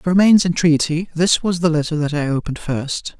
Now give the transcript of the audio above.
remains in treaty. This was the letter that I opened first.